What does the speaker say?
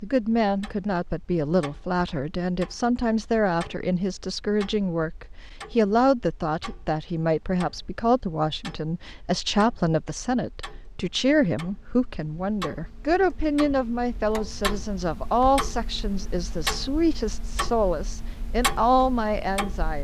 The good man could not but be a little flattered, and if sometimes thereafter in his discouraging work he allowed the thought that he might perhaps be called to Washington as chaplain of the Senate to cheer him, who can wonder? Good opinion of my fellow citizens of all sections is the sweetest solace in all my anxiety.